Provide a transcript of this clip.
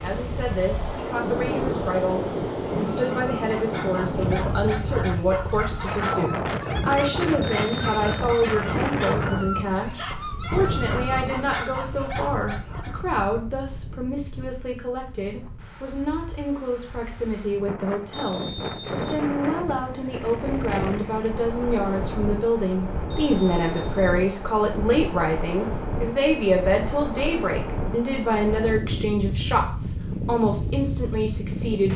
As he said this, he caught the rein of his bridle, and stood by the head of his horse as if uncertain what course to pursue. "I should have been had I followed your counsel, cousin Cash. Fortunately I did not go so far." The crowd, thus promiscuously collected, was not in close proximity with the hotel, but standing well out in the open ground about a dozen yards from the building. "These men of the prairies call it late rising, if they be abed till daybreak," ended by another exchange of shots, almost instantly succeeded